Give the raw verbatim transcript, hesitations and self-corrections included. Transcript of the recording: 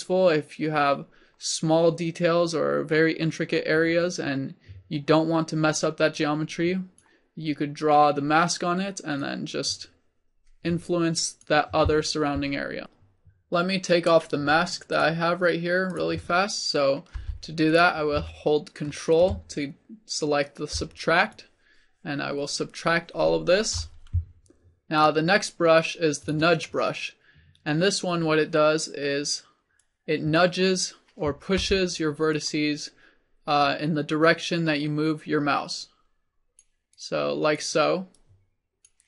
useful if you have small details or very intricate areas and you don't want to mess up that geometry. You could draw the mask on it and then just influence that other surrounding area. Let me take off the mask that I have right here really fast. So to do that, I will hold Control to select the subtract, and I will subtract all of this. Now the next brush is the nudge brush, and this one, what it does is it nudges or pushes your vertices uh, in the direction that you move your mouse. So like so.